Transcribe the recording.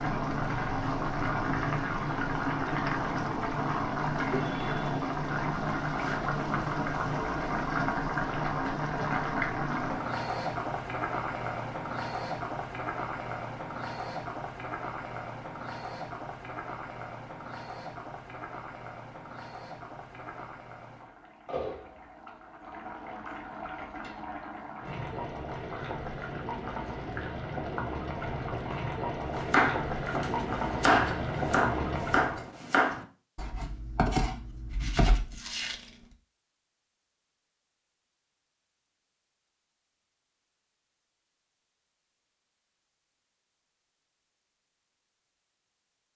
(no speech)